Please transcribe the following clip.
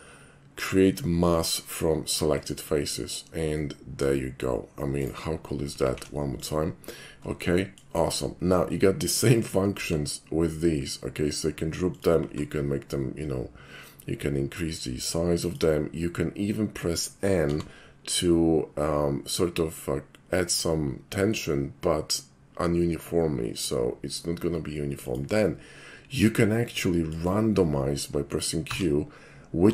create mask from selected faces, and there you go. I mean, how cool is that? One more time. Okay, awesome. Now you got the same functions with these. Okay, so you can group them, you can make them, you know, you can increase the size of them, you can even press N to sort of add some tension, but ununiformly, so it's not going to be uniform. Then you can actually randomize by pressing Q